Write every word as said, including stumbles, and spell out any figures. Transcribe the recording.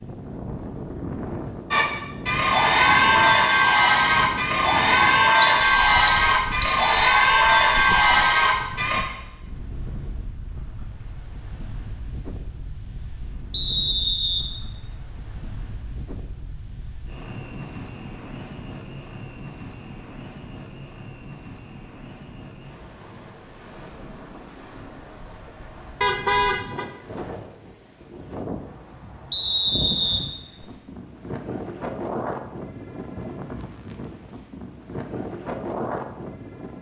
(no speech)